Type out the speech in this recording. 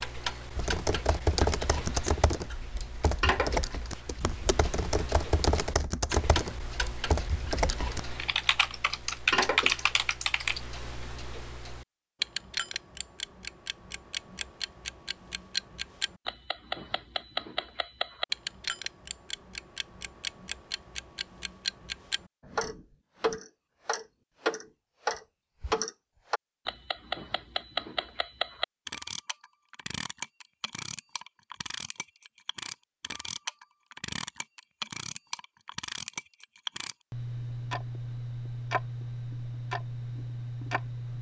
(no speech)